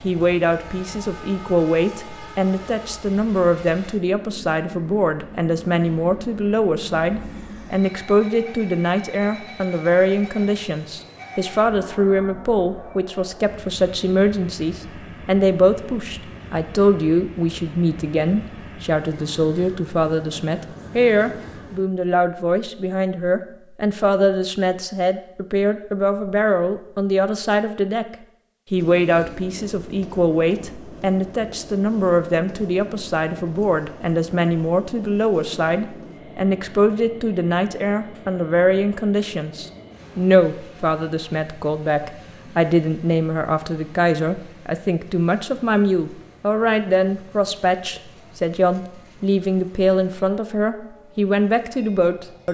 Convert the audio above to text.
He weighed out pieces of equal weight and attached a number of them to the upper side of a board and as many more to the lower side, and exposed it to the night air under varying conditions. His father threw him a pole, which was kept for such emergencies, and they both pushed. "I told you we should meet again," shouted the soldier to Father De Smet. "Here!" boomed a loud voice behind her, and Father De Smet's head appeared above a barrel on the other side of the deck. He weighed out pieces of equal weight and attached a number of them to the upper side of a board and as many more to the lower side, and exposed it to the night air under varying conditions. "No," Father De Smet called back. "I didn't name her after the Kaiser. I think too much of my mule." "All right then, Crosspatch," said Jan. Leaving the pail in front of her, he went back to the boat.